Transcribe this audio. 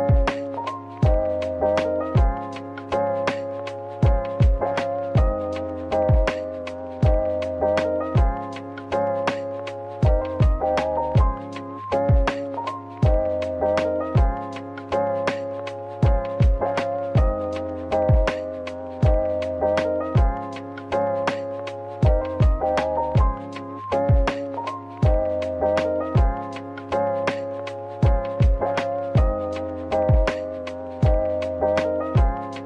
(no speech)